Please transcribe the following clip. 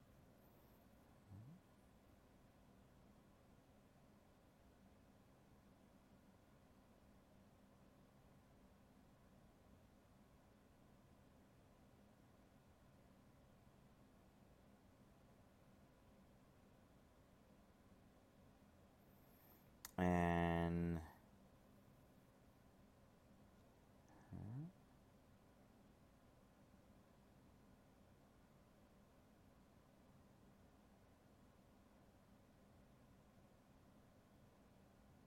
And